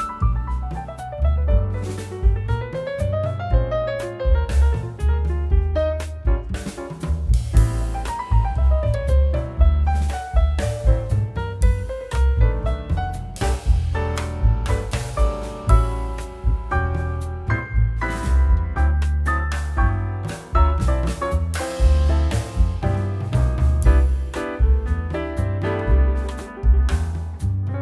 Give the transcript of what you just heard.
(no speech)